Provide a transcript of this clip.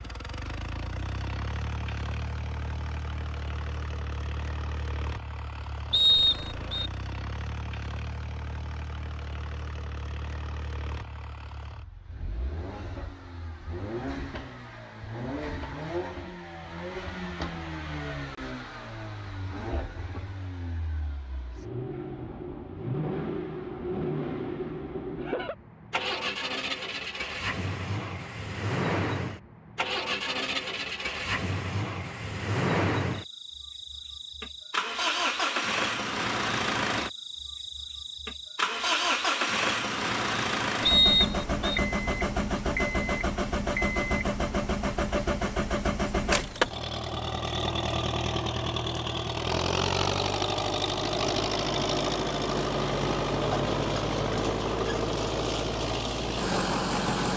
(no speech)